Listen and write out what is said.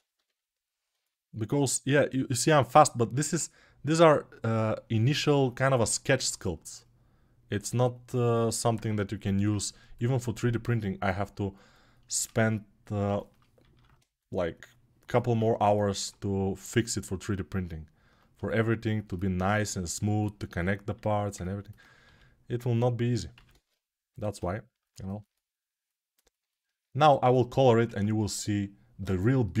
Because, yeah, you see I'm fast, but these are initial kind of a sketch sculpts. It's not something that you can use. Even for 3D printing, I have to spend like a couple more hours to fix it for 3D printing. For everything to be nice and smooth, to connect the parts and everything. It will not be easy. That's why, you know. Now I will color it and you will see the real beauty.